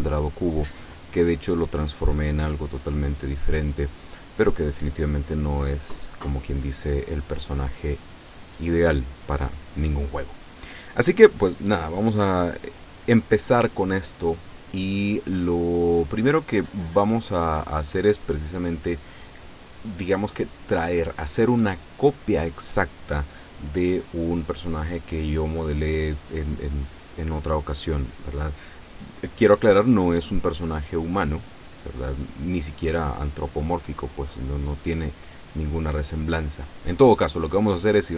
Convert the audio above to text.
Drago Cubo, que de hecho lo transformé en algo totalmente diferente, pero que definitivamente no es, como quien dice, el personaje ideal para ningún juego. Así que pues nada, vamos a empezar con esto, y lo primero que vamos a hacer es precisamente, digamos que hacer una copia exacta de un personaje que yo modelé en otra ocasión, ¿verdad? Quiero aclarar, no es un personaje humano, ¿verdad? Ni siquiera antropomórfico, pues no tiene ninguna resemblanza. En todo caso, lo que vamos a hacer es ir